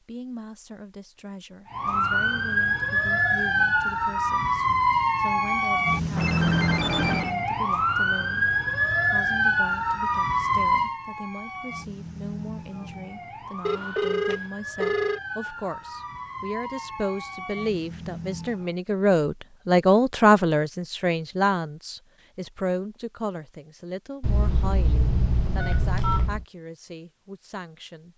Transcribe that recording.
being master of this treasure and is very willing to give humor to the persons, so when Dorothy happened to be left alone, causing the guard to be kept still, that he might receive no more injury than I would do them myself. Of course, we are disposed to believe that Mr. Minnigerode, like all travellers in strange lands, is prone to colour things a little more highly than exact accuracy would sanction.